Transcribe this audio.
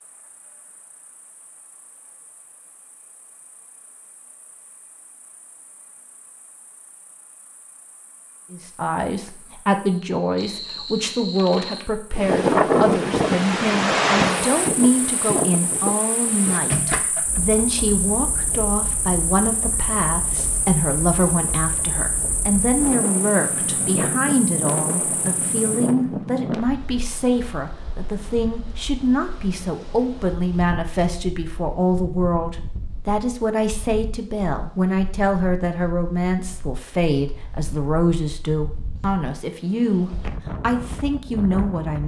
His eyes at the joys which the world had prepared for others than him. I don't mean to go in all night. Then she walked off by one of the paths, and her lover went after her. And then there lurked behind it all a feeling that it might be safer that the thing should not be so openly manifested before all the world. That is what I say to Belle when I tell her that her romance will fade as the roses do. Honest, if you, I think you know what I